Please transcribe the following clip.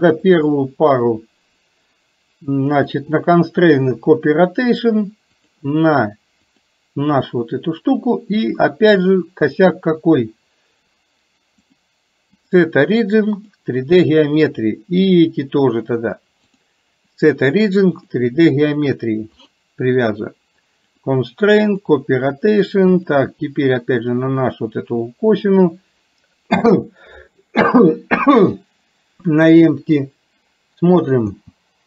про первую пару. Значит, на Constraint Copy Rotation, на нашу вот эту штуку. И опять же косяк какой? Set Origin 3D геометрии. И эти тоже тогда. Set Origin к 3D геометрии привязываем. Constraint, Copy Rotation. Так, теперь опять же на нашу вот эту косину. На Empty. Смотрим.